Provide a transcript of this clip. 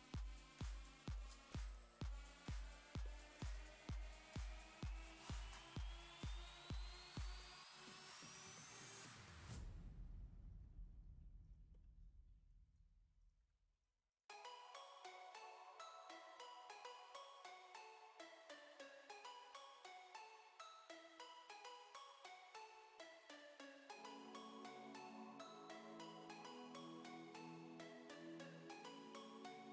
(no speech)